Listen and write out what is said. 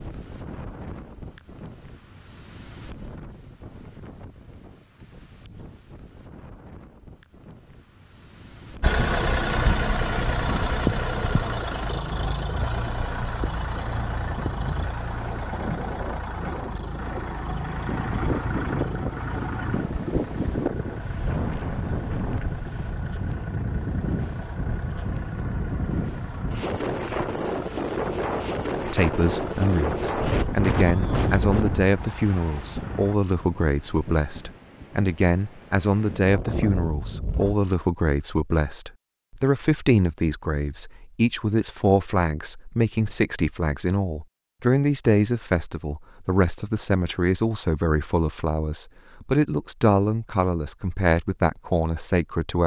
Tapers and wreaths, and again, as on the day of the funerals, all the little graves were blessed. And again, as on the day of the funerals, all the little graves were blessed. There are 15 of these graves, each with its 4 flags, making 60 flags in all. During these days of festival, the rest of the cemetery is also very full of flowers, but it looks dull and colourless compared with that corner sacred to